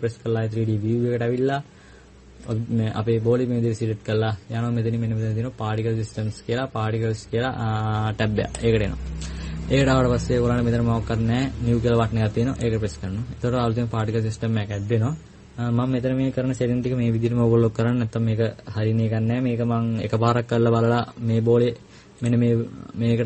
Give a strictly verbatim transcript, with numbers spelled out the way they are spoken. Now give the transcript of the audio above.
Press කරලා three D view එකට ඇවිල්ලා මේ අපේ බෝලි මේ විදිහට සිලෙක්ට් කරලා යනවා මෙතනින් මෙන්න මෙතන තියෙනවා particle systems කියලා particles කියලා ටැබ් එක. ඒකට එනවා. ඒකට ආවට පස්සේ ඔයාලට මෙතන මොකක්වත් නැහැ. new කියලා බටන් එකක් තියෙනවා. ඒක ප්‍රෙස් කරනවා. එතකොට අලුතෙන් particle system එකක් ඇඩ් වෙනවා. මම මෙතන මේ කරන setting ටික මේ විදිහටම ඔයගොල්ලෝ කරන්න නැත්නම් මේක හරියන්නේ නැහැ. මේක මම එකපාරක් කරලා බලලා මේ බෝලේ මෙන්න මේ මේක